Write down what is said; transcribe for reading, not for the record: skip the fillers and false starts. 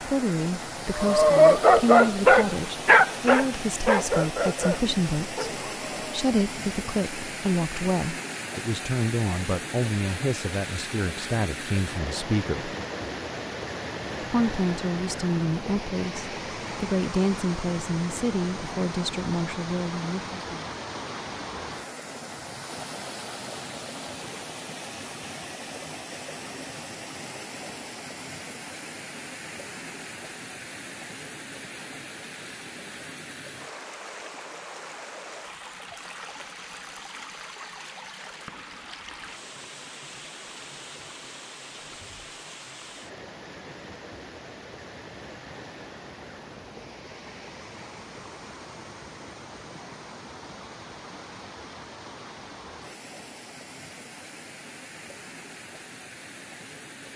Gregory, the coast guard, came out of the cottage, lowered his telescope at some fishing boats, shut it with a click, and walked away. It was turned on, but only a hiss of atmospheric static came from the speaker. Corn planter used to meet in the Orchards, the great dancing place in the city before District Marshal Will removed.